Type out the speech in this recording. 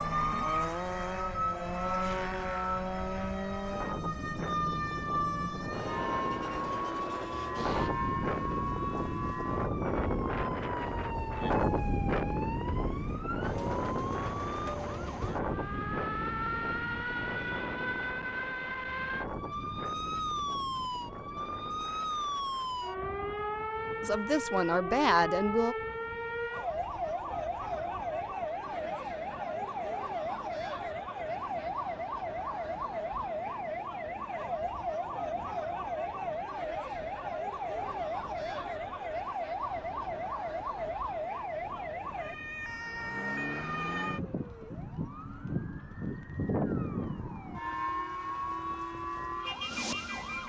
Of this one are bad and will